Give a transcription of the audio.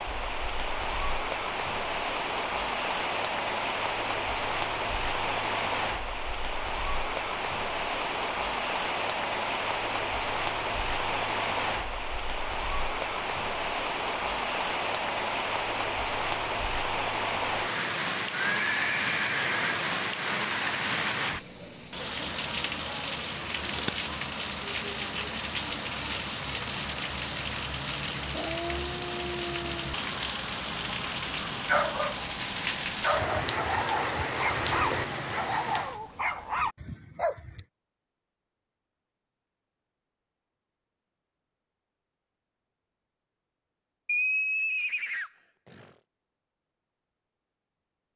(no speech)